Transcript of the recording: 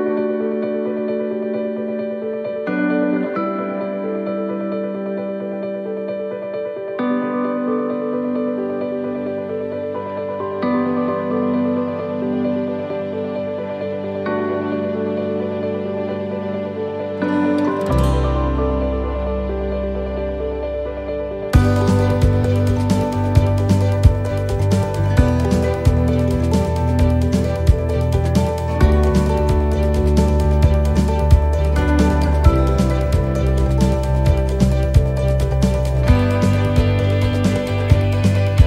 (no speech)